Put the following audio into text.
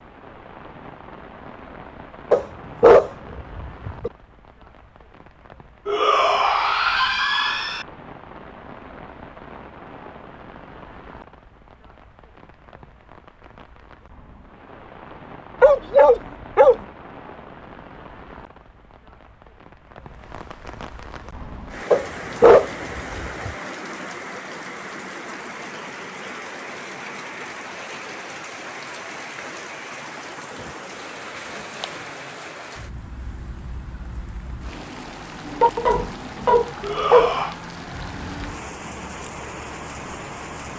(no speech)